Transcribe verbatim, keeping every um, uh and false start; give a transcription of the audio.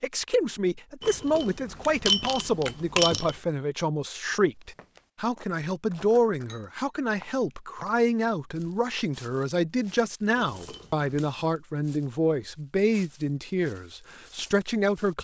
Excuse me, at this moment it's quite impossible, Nikolai Parfenovitch almost shrieked. How can I help adoring her? How can I help crying out and rushing to her as I did just now? Cried in a heart-rending voice, bathed in tears, stretching out her